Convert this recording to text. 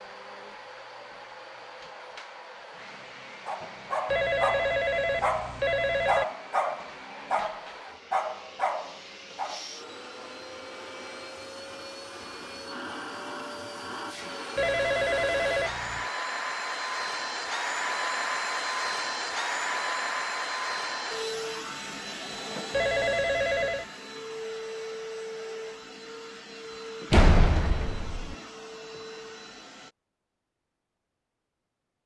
(no speech)